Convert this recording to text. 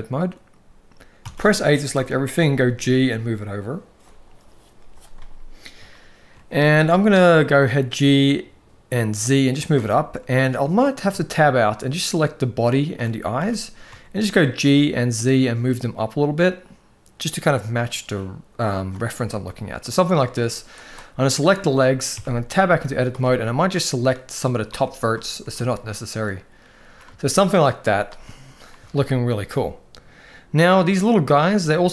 mode. Press A to select everything, go G and move it over. And I'm gonna go ahead G and Z and just move it up, and I might have to tab out and just select the body and the eyes and just go G and Z and move them up a little bit just to kind of match the reference I'm looking at. So something like this. I'm going to select the legs, I'm going to tab back into edit mode, and I might just select some of the top verts as they're not necessary. So something like that, looking really cool. Now these little guys, they also